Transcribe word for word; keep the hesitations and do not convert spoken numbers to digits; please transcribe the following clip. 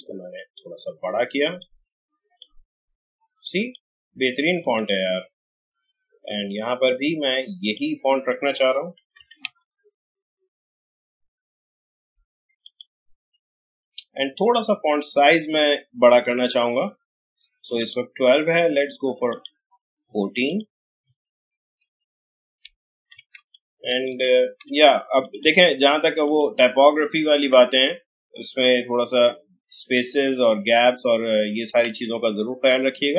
इसको मैंने थोड़ा सा बड़ा किया। सी बेहतरीन फॉन्ट है यार। एंड यहाँ पर भी मैं यही फॉन्ट रखना चाह रहा हूँ। एंड थोड़ा सा फॉन्ट साइज मैं बड़ा करना चाहूंगा। सो so, इस वक्त ट्वेल्व है, let's go for fourteen. And या अब देखें, जहां तक वो टाइपोग्राफी वाली बातें हैं उसमें थोड़ा सा स्पेसेस और गैप्स और ये सारी चीजों का जरूर ख्याल रखिएगा।